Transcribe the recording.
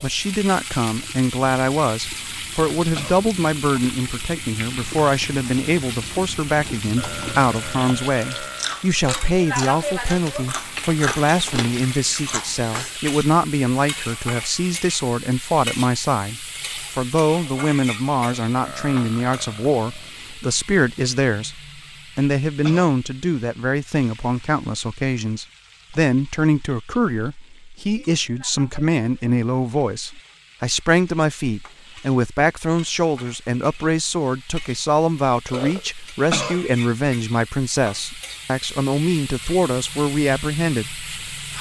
But she did not come, and glad I was, for it would have doubled my burden in protecting her before I should have been able to force her back again out of harm's way. You shall pay the awful penalty for your blasphemy in this secret cell. It would not be unlike her to have seized a sword and fought at my side, for though the women of Mars are not trained in the arts of war, the spirit is theirs, and they have been known to do that very thing upon countless occasions. Then, turning to a courier, he issued some command in a low voice. I sprang to my feet, and with back-thrown shoulders and upraised sword took a solemn vow to reach, rescue, and revenge my princess. Acts on no mean to thwart us were we apprehended.